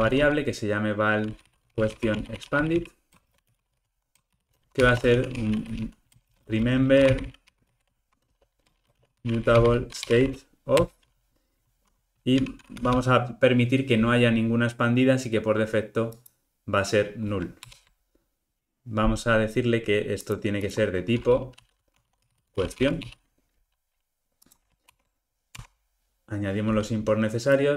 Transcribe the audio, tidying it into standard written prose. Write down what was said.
variable que se llame val question expanded, que va a ser un remember mutable state of, y vamos a permitir que no haya ninguna expandida, así que por defecto va a ser null. Vamos a decirle que esto tiene que ser de tipo cuestión. Añadimos los imports necesarios.